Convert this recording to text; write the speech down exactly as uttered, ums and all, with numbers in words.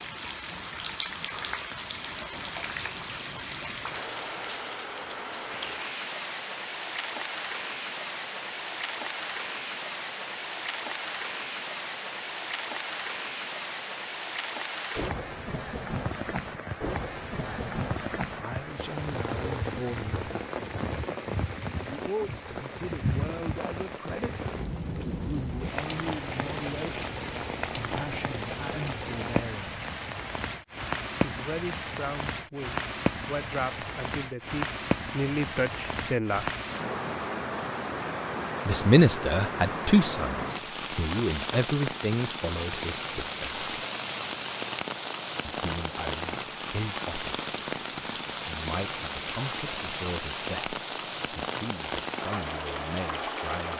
He was considered world as a creditor, to whom we owe moderation, compassion, and forbearance. His very brown wings were dropped until the tips nearly touched the lap. This minister had two sons, who in everything followed his footsteps, doing aright his office, and might have the comfort before his death to see his son-in-law made Prior